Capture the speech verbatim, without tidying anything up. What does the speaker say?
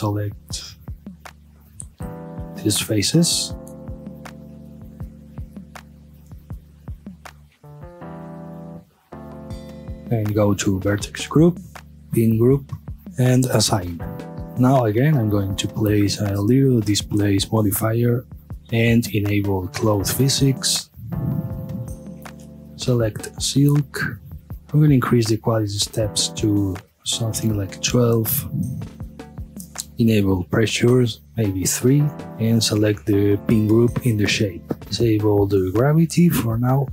select these faces. And go to vertex group, pin group, and assign. Now again, I'm going to place a little displace modifier and enable cloth physics. Select silk. I'm going to increase the quality steps to something like twelve. Enable pressures, maybe three, and select the pin group in the shape. Disable the gravity for now.